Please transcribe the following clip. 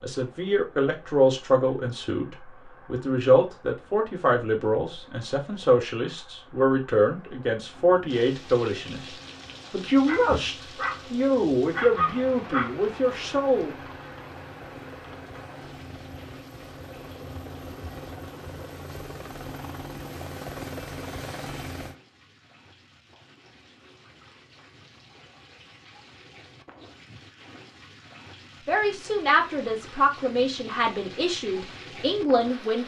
A severe electoral struggle ensued, with the result that 45 liberals and 7 socialists were returned against 48 coalitionists. But you must! You, with your beauty, with your soul! Very soon after this proclamation had been issued, England went